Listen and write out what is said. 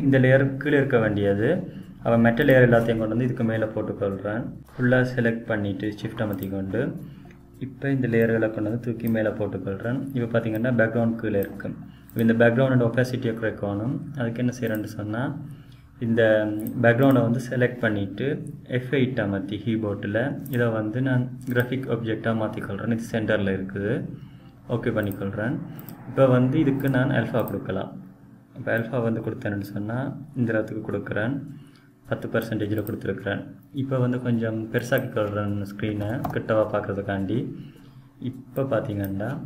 இந்த லேயர் கீழே இருக்க வேண்டியது. அவன் மெட்ட லேயர் எல்லாத்தையும் கொண்டு வந்து இதுக்கு மேலே போட்டுக்கொள்கிறேன். ஃபுல்லாக செலக்ட் பண்ணிவிட்டு ஷிஃப்ட் அமர்த்தி கொண்டு இப்போ இந்த லேயர்களை கொண்டு வந்து தூக்கி மேலே போட்டுக்கொள்கிறேன். இப்போ பார்த்தீங்கன்னா பேக்ரவுண்ட் கீழே இருக்குது. இப்போ இந்த பேக்ரவுண்டோட ஒப்பாசிட்டியை குறைக்கணும். அதுக்கு என்ன செய்கிறேன்னு சொன்னால் இந்த பேக்ரவுண்டை வந்து செலக்ட் பண்ணிவிட்டு F8 அமர்த்தி கீபோர்டில் இதை வந்து நான் கிராஃபிக் ஆப்ஜெக்டாக மாற்றிக்கொள்கிறேன். இது சென்டரில் இருக்குது. ஓகே பண்ணிக்கொள்கிறேன். இப்போ வந்து இதுக்கு நான் ஆல்ஃபா கொடுக்கலாம். இப்போ ஆல்ஃபா வந்து கொடுத்தேன்னு சொன்னால் இந்த இடத்துக்கு கொடுக்குறேன். 10% கொடுத்துருக்குறேன். இப்போ வந்து கொஞ்சம் பெருசாக்கி கொள்கிறேன் ஸ்க்ரீனை கிட்டவாக பார்க்குறதுக்காண்டி. இப்போ பார்த்தீங்கன்னா